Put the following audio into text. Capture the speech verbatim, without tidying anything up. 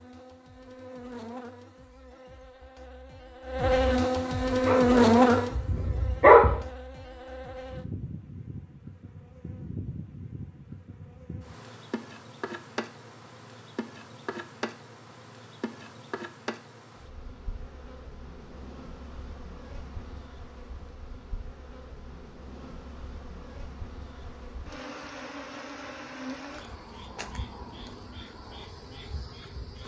(no speech)